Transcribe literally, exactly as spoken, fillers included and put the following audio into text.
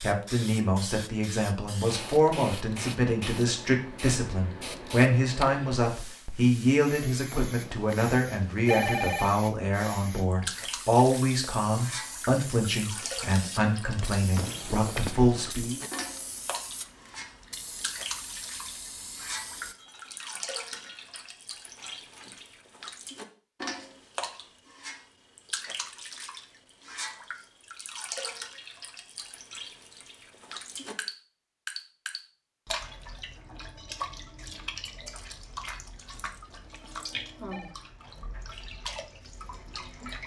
Captain Nemo set the example and was foremost in submitting to this strict discipline. When his time was up, he yielded his equipment to another and re-entered the foul air on board, always calm, unflinching, and uncomplaining, brought to full speed. Oh.